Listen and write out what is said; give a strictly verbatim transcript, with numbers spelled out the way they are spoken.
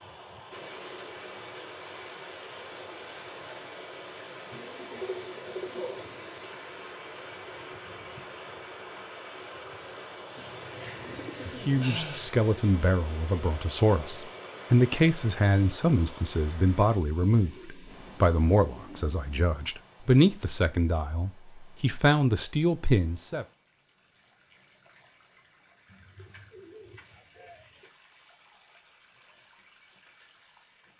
Huge skeleton barrel of a Brontosaurus, and the cases had in some instances been bodily removed, by the Morlocks as I judged. Beneath the second dial, he found the steel pin seven.